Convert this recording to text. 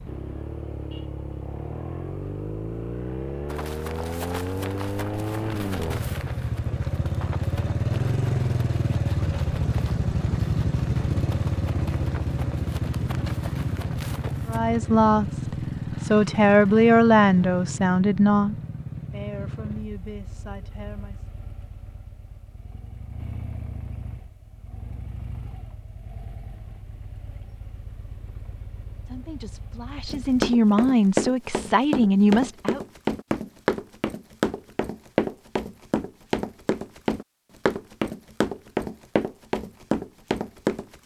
Prize lost, so terribly Orlando sounded not. Ere from the abyss I tear myself. Something just flashes into your mind, so exciting, and you must out.